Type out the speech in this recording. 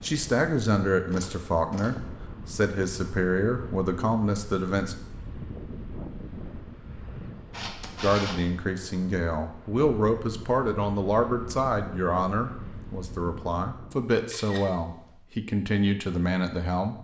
"She staggers under it, Mr. Faulkner," said his superior, with a calmness that evinced guarded the increasing gale. "Wheel rope is parted on the larboard side, your honour," was the reply. "If a bit so well," he continued to the man at the helm.